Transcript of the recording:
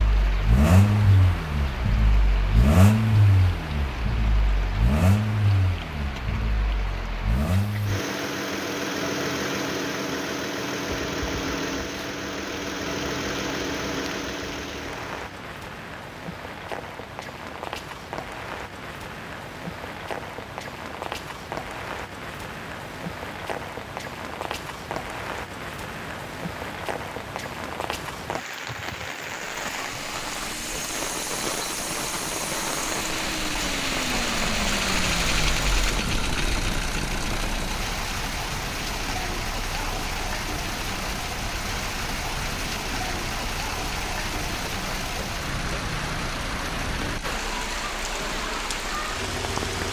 (no speech)